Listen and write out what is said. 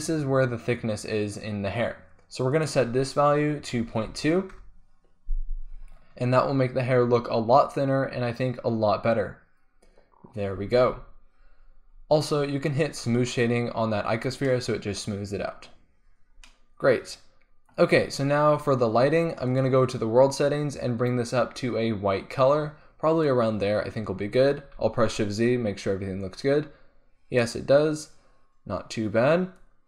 This is where the thickness is in the hair. So we're going to set this value to 0.2, and that will make the hair look a lot thinner and I think a lot better. There we go. Also, you can hit smooth shading on that icosphere so it just smooths it out. Great. Okay, so now for the lighting, I'm going to go to the world settings and bring this up to a white color. Probably around there I think will be good. I'll press Shift Z, make sure everything looks good. Yes, it does. Not too bad.